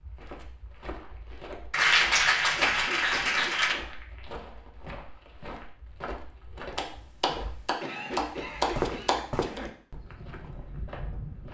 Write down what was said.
(no speech)